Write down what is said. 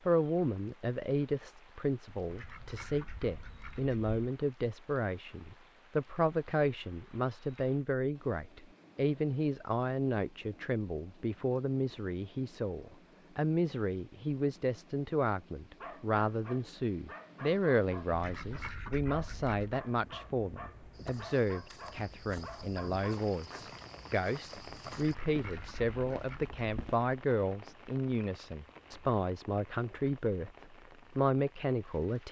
For a woman of Edith's principle to seek death in a moment of desperation, the provocation must have been very great. Even his iron nature trembled before the misery he saw, a misery he was destined to augment rather than soothe. "They're early risers, we must say that much for them," observed Katherine in a low voice. "Ghosts?" repeated several of the Camp Fire Girls in unison. "Despise my country birth, my mechanical attendance.